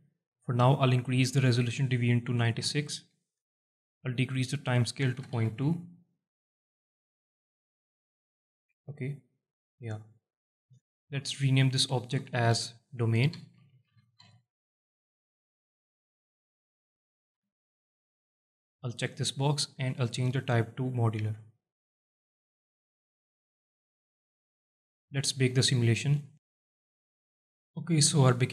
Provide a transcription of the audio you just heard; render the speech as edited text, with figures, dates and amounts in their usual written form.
For now, I'll increase the resolution deviant to 96. I'll decrease the time scale to 0.2. Okay, yeah. Let's rename this object as domain. I'll check this box and I'll change the type to modular. Let's bake the simulation. Okay, so our baking